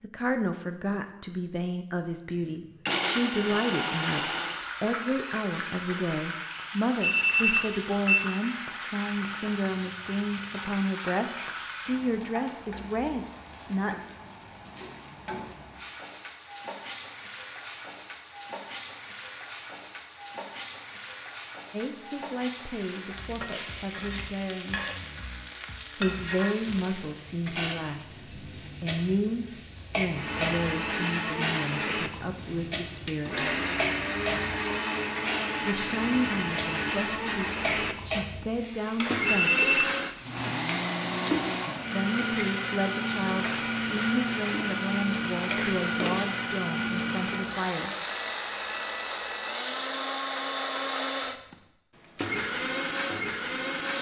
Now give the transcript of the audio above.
The Cardinal forgot to be vain of his beauty. She delighted in it every hour of the day. "Mother," whispered the boy again, laying his finger on the stains upon her breast, "see, your dress is red, not..." Make his life pay the forfeit of his daring. His very muscles seemed to relax, and new strength arose to meet the demands of his uplifted spirit. With shining eyes and flushed cheeks, she sped down the steps. Then the priest led the child in his raiment of lamb's wool to a broad stone in front of the fire.